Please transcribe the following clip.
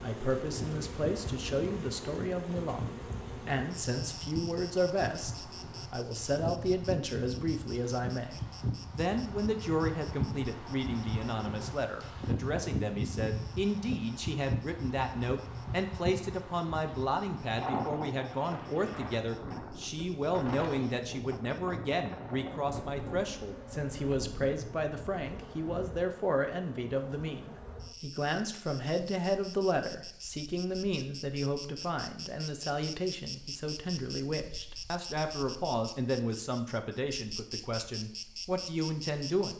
I purpose in this place to show you the story of Milon, and since few words are best, I will set out the adventure as briefly as I may." Then, when the jury had completed reading the anonymous letter, addressing them, he said, "Indeed, she had written that note, and placed it upon my blotting pad before we had gone forth together, she well knowing that she would never again recross my threshold." Since he was praised by the frank, he was therefore envied of the mean. He glanced from head to head of the letter, seeking the means that he hoped to find, and the salutation he so tenderly wished. Asked after a pause, and then with some trepidation put the question, "What do you intend doing?"